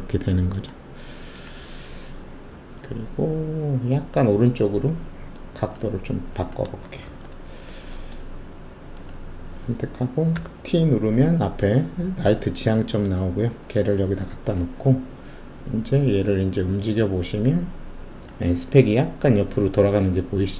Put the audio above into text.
이렇게 되는 거죠. 그리고 약간 오른쪽으로 각도를 좀 바꿔볼게요. 선택하고 T 누르면 앞에 라이트 지향점 나오고요. 걔를 여기다 갖다 놓고 이제 얘를 이제 움직여 보시면 스펙이 약간 옆으로 돌아가는 게 보이시죠?